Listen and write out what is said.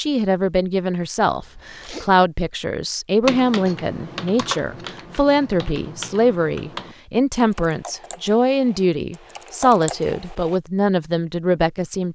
she had ever been given herself. Cloud pictures, Abraham Lincoln, nature, philanthropy, slavery, intemperance, joy and duty, solitude, but with none of them did Rebecca seem